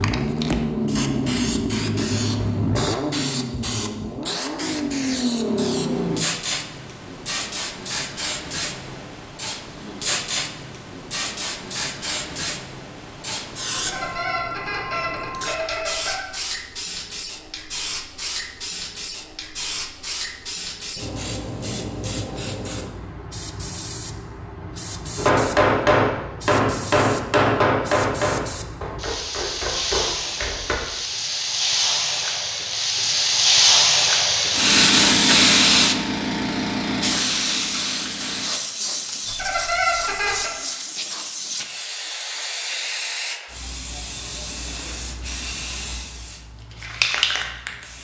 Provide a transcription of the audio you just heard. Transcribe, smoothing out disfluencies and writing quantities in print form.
(no speech)